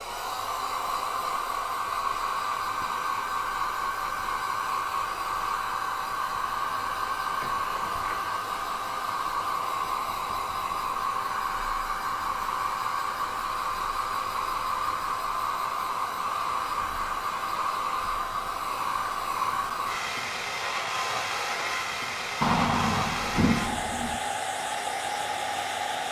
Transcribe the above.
(no speech)